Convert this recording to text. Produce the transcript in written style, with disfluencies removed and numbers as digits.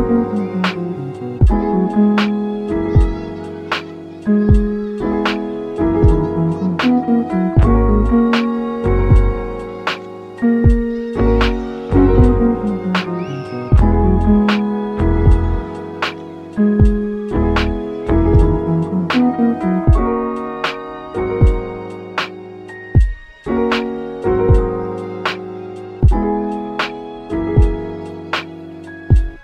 (no speech)